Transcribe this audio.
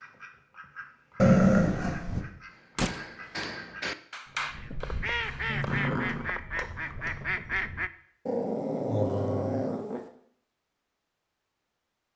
(no speech)